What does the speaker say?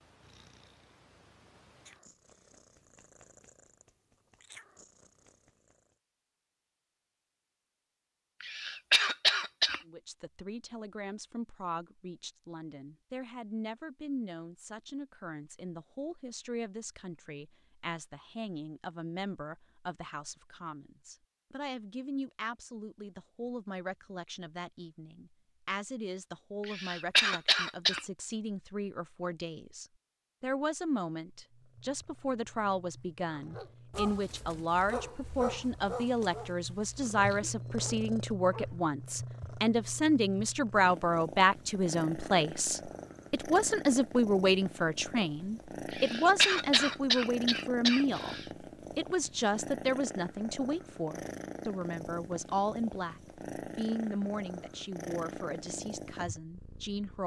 which the 3 telegrams from Prague reached London. There had never been known such an occurrence in the whole history of this country as the hanging of a member of the House of Commons. But I have given you absolutely the whole of my recollection of that evening, as it is the whole of my recollection of the succeeding 3 or 4 days. There was a moment, just before the trial was begun, in which a large proportion of the electors was desirous of proceeding to work at once, and of sending Mr. Browborough back to his own place. It wasn't as if we were waiting for a train. It wasn't as if we were waiting for a meal. It was just that there was nothing to wait for. The remember was all in black, being the mourning that she wore for a deceased cousin, Jean Hurlbut.